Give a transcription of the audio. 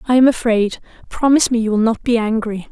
I am afraid. Promise me you will not be angry.